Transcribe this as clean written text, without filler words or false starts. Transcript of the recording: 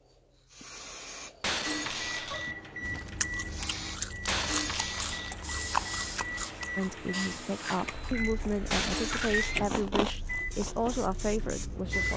In his pick-up movement and anticipate every wish is also a favorite with the